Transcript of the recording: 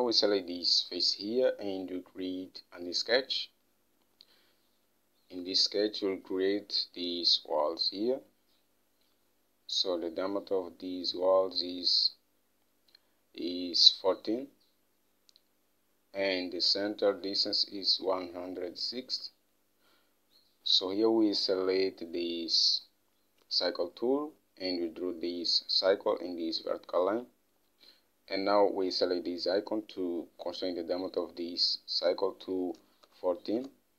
We select this face here and we create a new sketch. In this sketch we'll create these walls here. So the diameter of these walls is 14 and the center distance is 106. So here we select this cycle tool and we draw this cycle in this vertical line. And now we select this icon to constrain the diameter of this cycle to 14.